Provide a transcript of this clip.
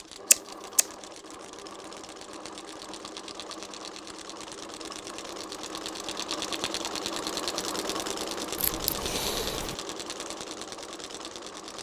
(no speech)